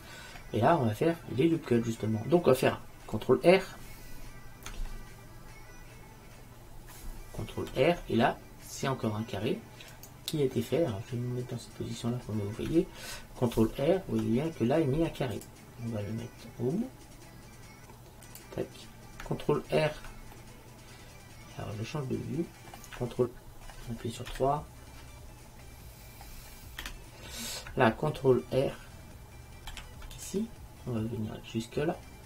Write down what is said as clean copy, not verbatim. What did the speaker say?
Et là, on va faire les loop cuts justement. Donc, on va faire CTRL R. CTRL R. Et là, c'est encore un carré qui a été fait. Alors, je vais me mettre dans cette position-là pour que vous voyez. CTRL R. Vous voyez bien que là, il met un carré. On va le mettre au bout. Tac. CTRL R. Alors, je change de vue. CTRL. On appuie sur 3. Là, CTRL R. Ici. On va venir jusque là.